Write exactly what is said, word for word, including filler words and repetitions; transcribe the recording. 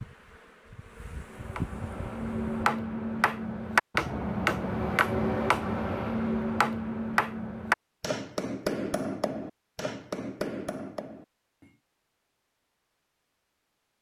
(no speech)